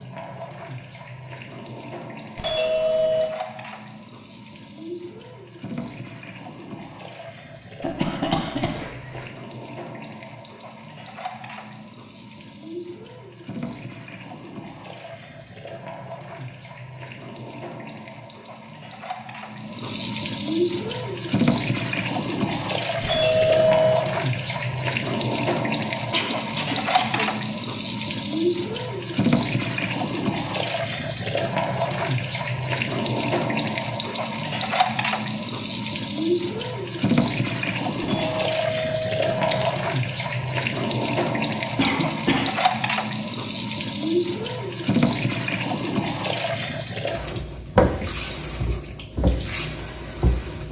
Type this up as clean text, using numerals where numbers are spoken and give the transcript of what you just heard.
(no speech)